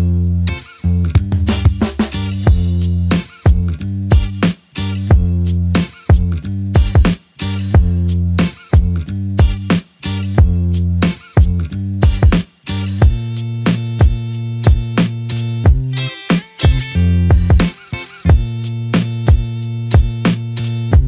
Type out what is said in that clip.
(no speech)